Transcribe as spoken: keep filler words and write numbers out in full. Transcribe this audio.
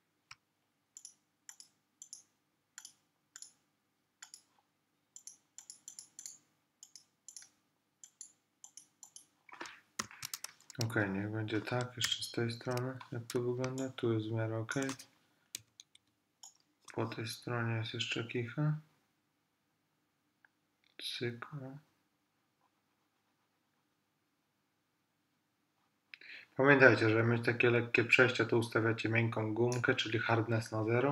Ok, niech będzie tak, jeszcze z tej strony, jak to wygląda, tu jest w miarę ok. Po tej stronie jest jeszcze kicha. Cyk. Pamiętajcie, żeby mieć takie lekkie przejścia, to ustawiacie miękką gumkę, czyli hardness na zero.